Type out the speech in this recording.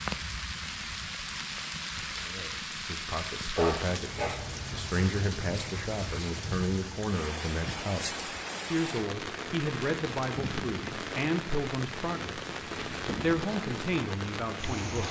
His pockets full of packages. The stranger had passed the shop and was turning the corner of the next house. Years old, he had read the Bible through and Pilgrim's Progress. Their home contained only about 20 books.